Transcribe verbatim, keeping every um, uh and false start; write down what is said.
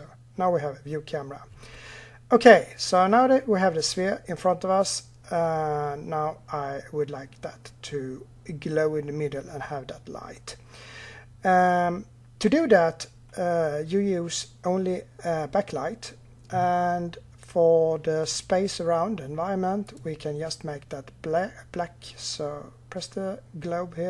now we have a view camera. Okay, so now that we have the sphere in front of us, uh, now I would like that to glow in the middle and have that light. Um, to do that, uh, you use only a backlight, and for the space around the environment we can just make that black, black. So press the globe here